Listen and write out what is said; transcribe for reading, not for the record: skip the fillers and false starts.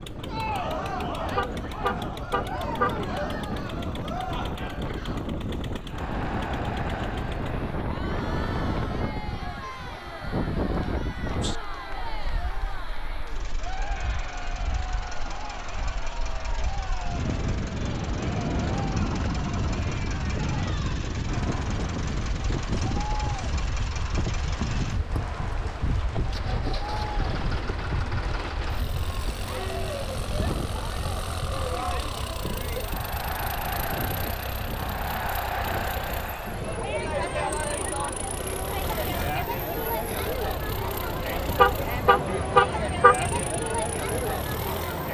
(no speech)